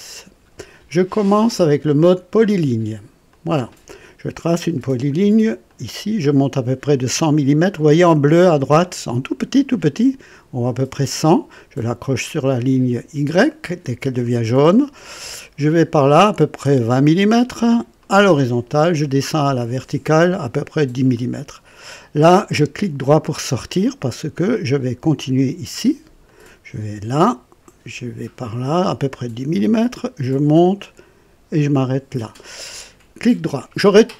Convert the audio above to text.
Je commence avec le mode polyligne. Voilà, je trace une polyligne. Ici, je monte à peu près de 100 mm. Vous voyez en bleu à droite, en tout petit, on voit à peu près 100. Je l'accroche sur la ligne Y, dès qu'elle devient jaune. Je vais par là, à peu près 20 mm. À l'horizontale, je descends à la verticale, à peu près 10 mm. Là, je clique droit pour sortir, parce que je vais continuer ici. Je vais là, je vais par là, à peu près 10 mm. Je monte et je m'arrête là. Clic droit. J'aurais